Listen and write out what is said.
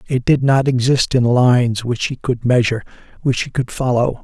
It did not exist in lines which he could measure, which he could follow.